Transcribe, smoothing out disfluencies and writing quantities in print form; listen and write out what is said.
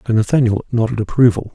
and Nathaniel nodded approval.